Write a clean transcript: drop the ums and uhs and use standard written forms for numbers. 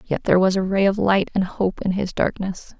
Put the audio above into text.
Yet there was a ray of light and hope in his darkness.